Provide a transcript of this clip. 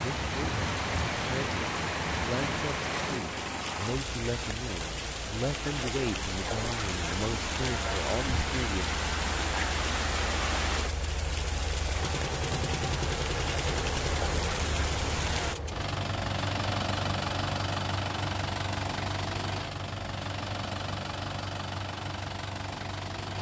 Most recommend nothing away from the dining the most careful on the stadium.